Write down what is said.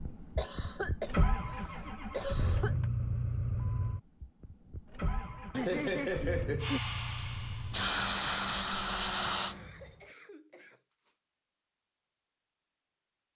(no speech)